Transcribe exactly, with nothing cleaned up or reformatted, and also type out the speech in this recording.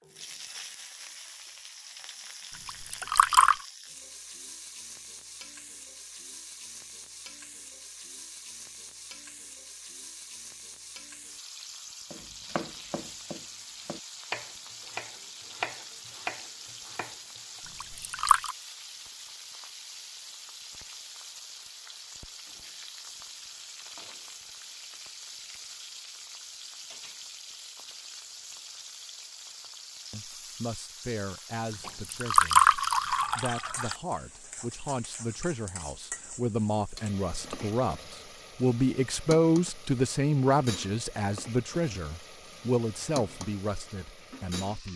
Must fare as the treasure, that the heart which haunts the treasure house where the moth and rust corrupt will be exposed to the same ravages as the treasure, will itself be rusted and moth-eaten.